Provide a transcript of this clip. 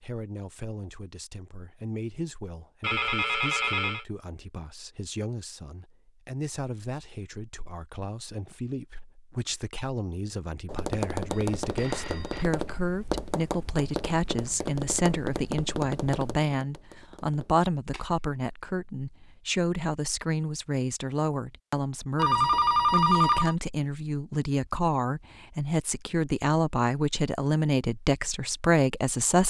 Herod now fell into a distemper and made his will and bequeathed his kingdom to Antipas, his youngest son, and this out of that hatred to Archelaus and Philippe, which the calumnies of Antipater had raised against them. A pair of curved, nickel-plated catches in the center of the inch-wide metal band on the bottom of the copper net curtain showed how the screen was raised or lowered. Elam's murder, when he had come to interview Lydia Carr and had secured the alibi which had eliminated Dexter Sprague as a suspect,